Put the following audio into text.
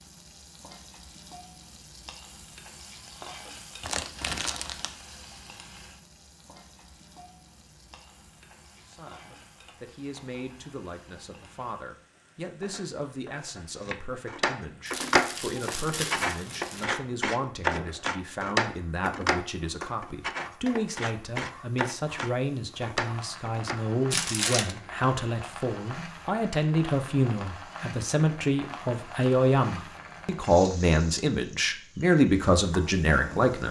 That he is made to the likeness of the Father. Yet this is of the essence of a perfect image. For in a perfect image, nothing is wanting that is to be found in that of which it is a copy. 2 weeks later, amid such rain as Japanese skies know all too well how to let fall, I attended her funeral at the cemetery of Aoyama. Called man's image, merely because of the generic likeness.